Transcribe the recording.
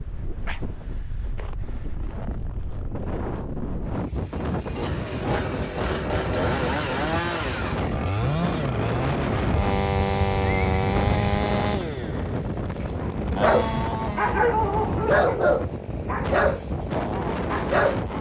(no speech)